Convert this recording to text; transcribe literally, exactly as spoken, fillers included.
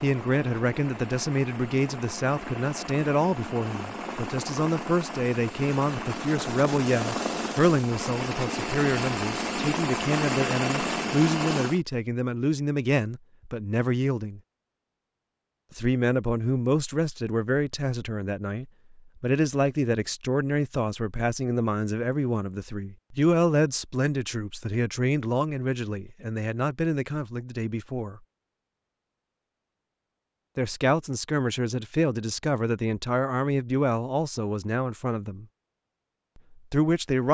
He and Grant had reckoned that the decimated brigades of the South could not stand at all before him, but just as on the first day they came on with a fierce rebel yell, hurling themselves upon superior numbers, taking the cannon of their enemy, losing them and retaking them and losing them again, but never yielding. The three men upon whom most rested were very taciturn that night, but it is likely that extraordinary thoughts were passing in the minds of every one of the three. Ewell led splendid troops that he had trained long and rigidly, and they had not been in the conflict the day before. Their scouts and skirmishers had failed to discover that the entire army of Buell also was now in front of them, through which they